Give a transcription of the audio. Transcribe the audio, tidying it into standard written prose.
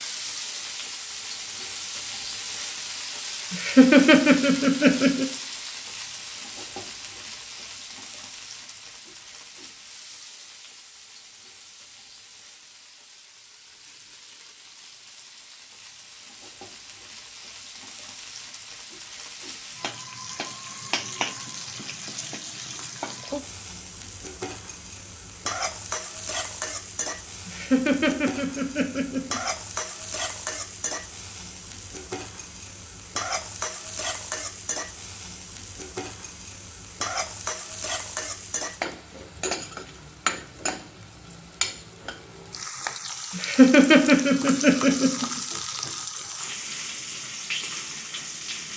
(no speech)